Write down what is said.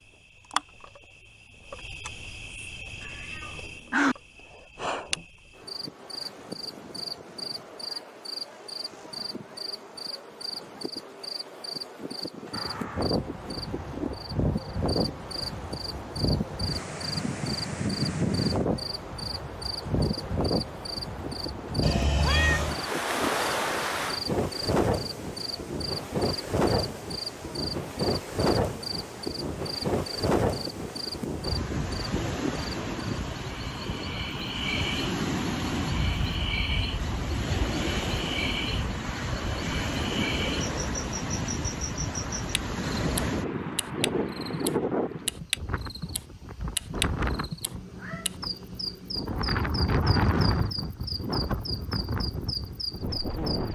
(no speech)